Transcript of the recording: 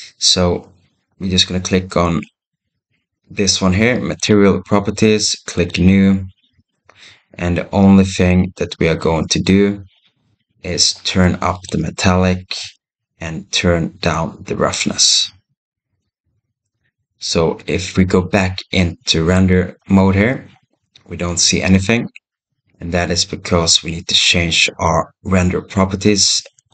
So we're just going to click on this one here, material properties, click new. And the only thing that we are going to do is turn up the metallic and turn down the roughness. So if we go back into render mode here, we don't see anything. And that is because we need to change our render properties